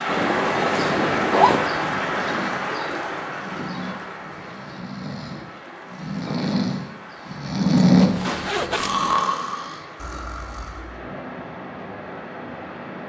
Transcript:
(no speech)